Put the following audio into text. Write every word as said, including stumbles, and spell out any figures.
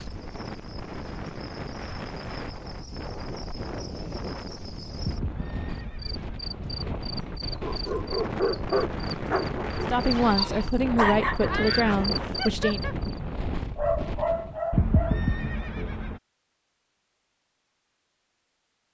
Stopping once or putting her right foot to the ground, which Jane